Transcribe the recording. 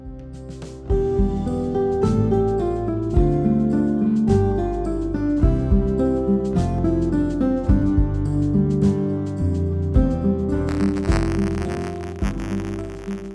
(no speech)